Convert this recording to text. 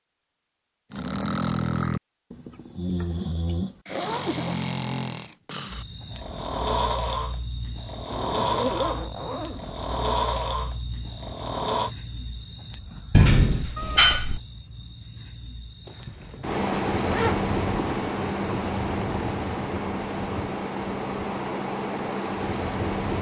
(no speech)